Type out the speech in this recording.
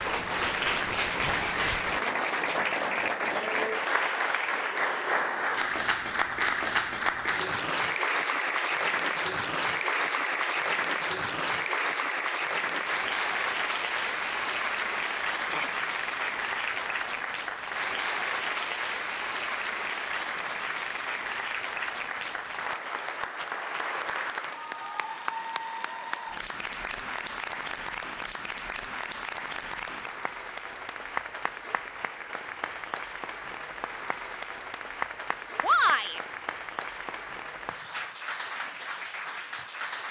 (no speech)